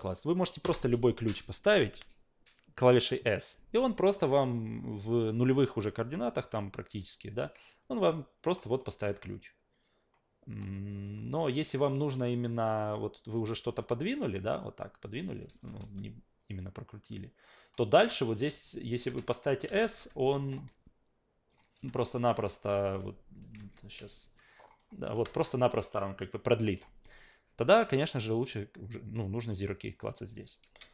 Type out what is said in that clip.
класс. Вы можете просто любой ключ поставить клавишей S, и он просто вам в нулевых уже координатах, там практически, да, он вам просто вот поставит ключ. Но если вам нужно именно, вот вы уже что-то подвинули, да, вот так подвинули, ну, не именно прокрутили, то дальше вот здесь, если вы поставите S, он просто-напросто, вот сейчас, да, вот просто-напросто он как бы продлит. Тогда, конечно же, лучше, ну, нужно Zero Key клацать здесь.